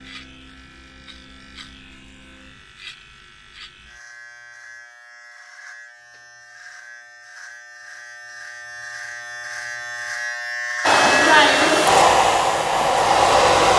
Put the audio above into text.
(no speech)